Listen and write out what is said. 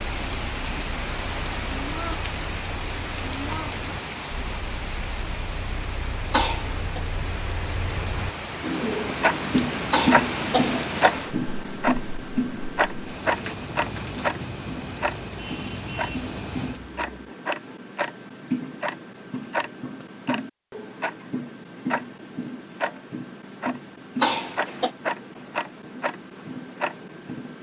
(no speech)